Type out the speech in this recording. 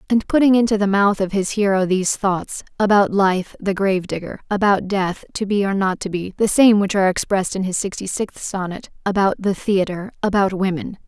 and putting into the mouth of his hero these thoughts, about life, the gravedigger, about death, to be or not to be, the same which are expressed in his 66th sonnet, about the theatre, about women,